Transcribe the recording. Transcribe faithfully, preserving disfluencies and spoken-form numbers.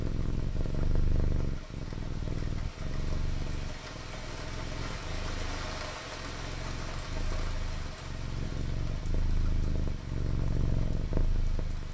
(no speech)